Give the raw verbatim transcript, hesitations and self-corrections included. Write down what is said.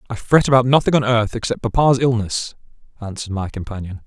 "I fret about nothing on earth except Papa's illness," answered my companion.